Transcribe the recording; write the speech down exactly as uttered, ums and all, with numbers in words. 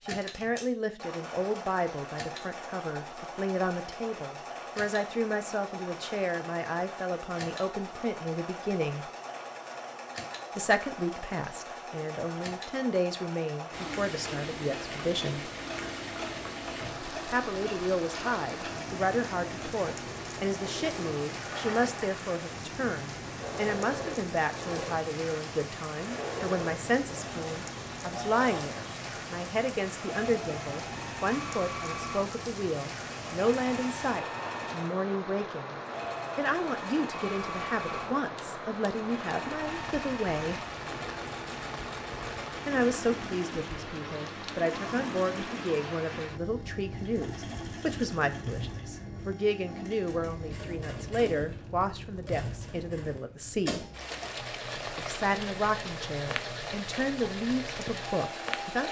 She had apparently lifted an old Bible by the front cover to fling it on the table, for as I threw myself into a chair, my eye fell upon the open print near the beginning. The second week passed, and only ten days remained before the start of the expedition. Happily, the wheel was tied, the rudder hard to port, and as the ship moved, she must therefore have turned, and I must have been back to untie the wheel in good time, for when my senses came, I was lying there, my head against the under gimple, one foot on the spoke of the wheel, no land in sight, and morning breaking. And I want you to get into the habit at once of letting me have my little way. And I was so pleased with these people that I took on board with the gig one of their little tree canoes, which was my foolishness, for gig and canoe were only three nights later washed from the decks into the middle of the sea. I sat in a rocking chair and turned the leaves of a book without